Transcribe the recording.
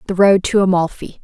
the road to Amalfi.